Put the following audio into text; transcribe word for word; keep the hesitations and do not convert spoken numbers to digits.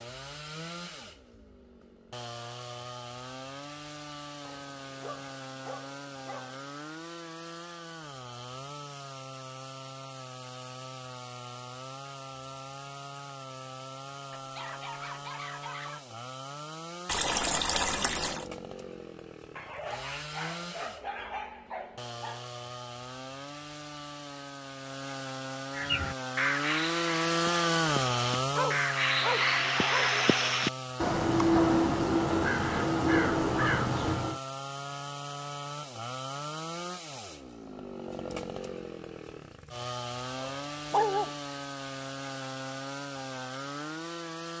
(no speech)